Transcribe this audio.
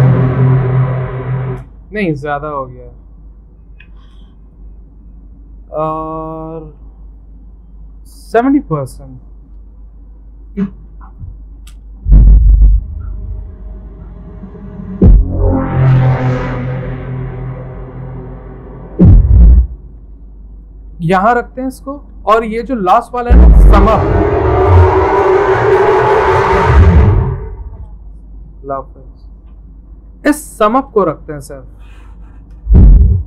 नहीं ज्यादा हो गया। और 70%। यहां रखते हैं इसको, और ये जो लास्ट वाला है समर, इस समअप को रखते हैं सर।